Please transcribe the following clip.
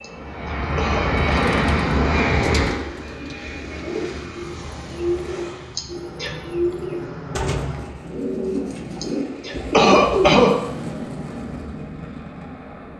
(no speech)